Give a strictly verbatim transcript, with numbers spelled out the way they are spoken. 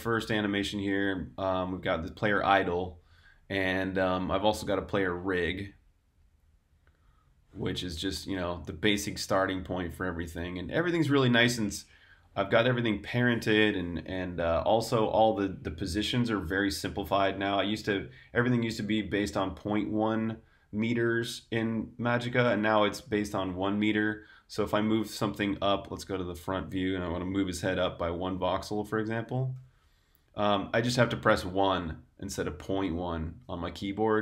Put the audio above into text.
first animation here, um, we've got the player idle, and um, I've also got a player rig, which is just, you know, the basic starting point for everything. And everything's really nice, and I've got everything parented, and and uh, also all the the positions are very simplified now. I used to everything used to be based on zero point one meters in Magica, and now it's based on one meter. So if I move something up, let's go to the front view, and I want to move his head up by one voxel, for example, um, I just have to press one instead of zero point one on my keyboard.